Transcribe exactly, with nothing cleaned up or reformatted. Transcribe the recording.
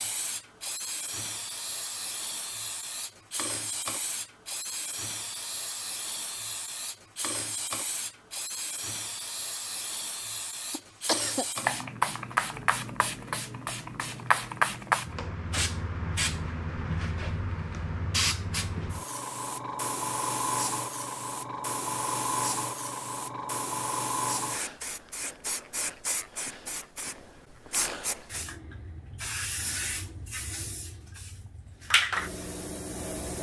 (no speech)